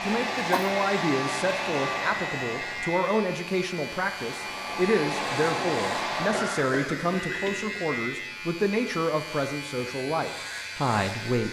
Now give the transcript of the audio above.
To make the general ideas set forth applicable to our own educational practice, it is, therefore, necessary to come to closer quarters with the nature of present social life. Hide, wait,